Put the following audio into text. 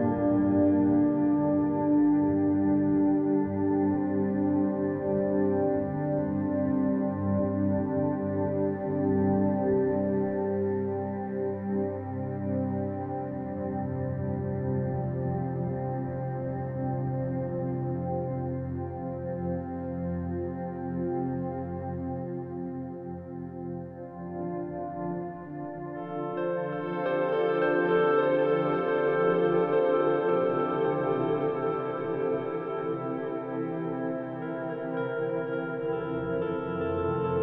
(no speech)